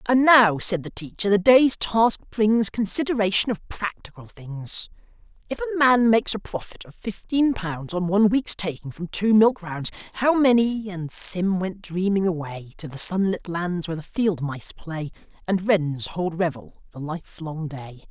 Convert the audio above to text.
"And now," said the teacher, "the day's task brings consideration of practical things. If a man makes a profit of £15 on 1 week's taking from 2 milk rounds, how many—" And Sim went dreaming away to the sunlit lands where the field mice play, and wrens hold revel the lifelong day.